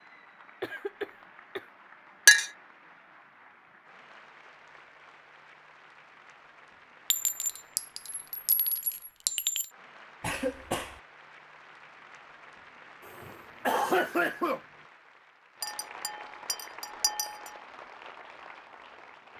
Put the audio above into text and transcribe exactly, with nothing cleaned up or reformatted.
(no speech)